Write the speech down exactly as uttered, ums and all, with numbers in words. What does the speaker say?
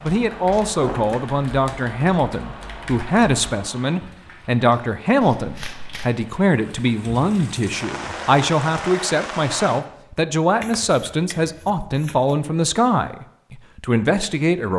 But he had also called upon Doctor Hamilton, who had a specimen, and Doctor Hamilton had declared it to be lung tissue. I shall have to accept myself that gelatinous substance has often fallen from the sky. To investigate a